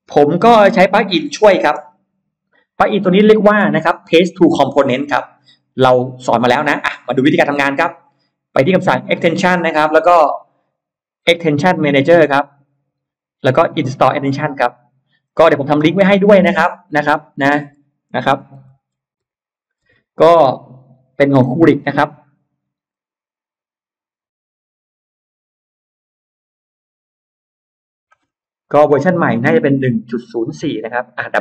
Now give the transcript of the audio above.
ผมก็ใช้ปลั๊กอินช่วยครับปลั๊กอินตัวนี้เรียกว่านะครับ paste to component ครับเราสอนมาแล้วนะมาดูวิธีการทำงานครับไปที่คำสั่ง extension นะครับแล้วก็ extension manager ครับแล้วก็ install extension ครับก็เดี๋ยวผมทำลิงก์ไว้ให้ด้วยนะครับก็เป็นของคูริกนะครับก็เวอร์ชันใหม่น่าจะเป็น 1.04 นะครับ